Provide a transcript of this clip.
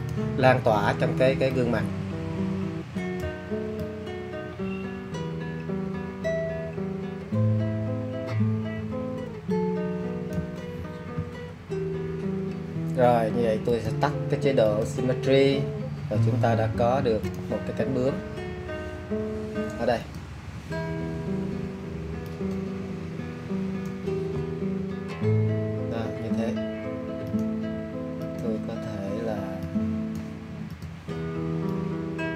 lan tỏa trong cái gương mặt. Rồi như vậy tôi sẽ tắt cái chế độ Symmetry và chúng ta đã có được một cái cánh bướm ở đây. Đó, như thế tôi có thể là